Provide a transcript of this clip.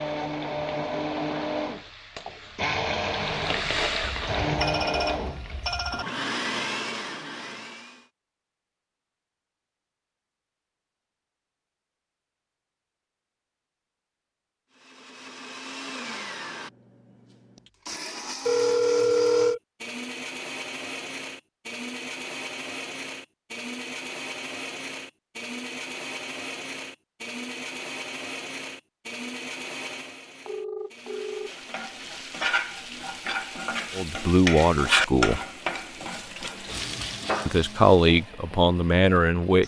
Blue Water School, with his colleague upon the manner in which